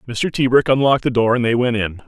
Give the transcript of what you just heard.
Mr. Tebrick unlocked the door and they went in.